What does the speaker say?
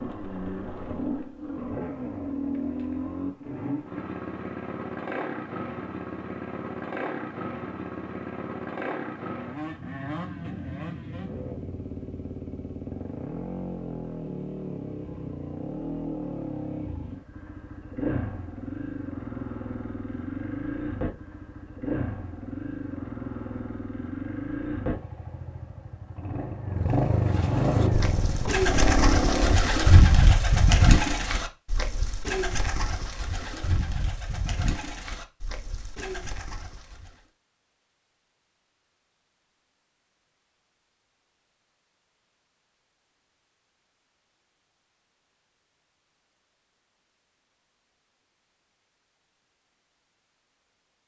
(no speech)